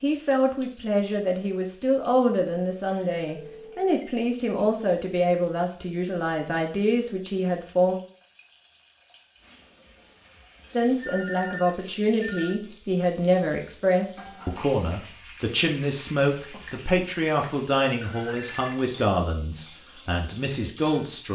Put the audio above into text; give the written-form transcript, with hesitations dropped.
He felt with pleasure that he was still older than the Sunday, and it pleased him also to be able thus to utilize ideas which he had formed. And lack of opportunity he had never expressed. Corner, the chimneys smoke, the patriarchal dining hall is hung with garlands, and Mrs. Goldstraw